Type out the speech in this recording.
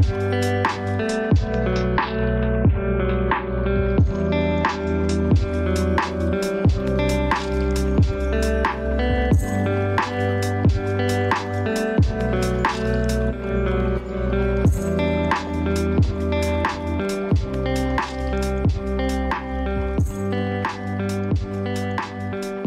(no speech)